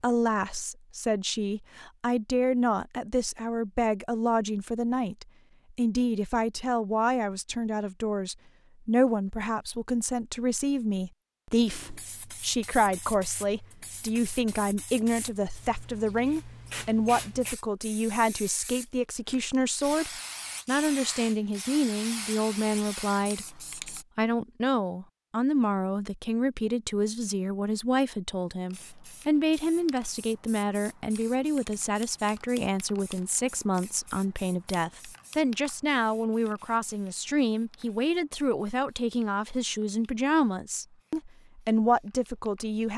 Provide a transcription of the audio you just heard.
"Alas," said she, "I dare not at this hour beg a lodging for the night. Indeed, if I tell why I was turned out of doors, no one perhaps will consent to receive me." "Thief!" she cried coarsely, "do you think I am ignorant of the theft of the ring, and what difficulty you had to escape the executioner's sword?" Not understanding his meaning, the old man replied, "I don't know." On the morrow the king repeated to his vizier what his wife had told him, and bade him investigate the matter and be ready with a satisfactory answer within 6 months on pain of death. Then just now, when we were crossing the stream, he waded through it without taking off his shoes and pajamas. "And what difficulty you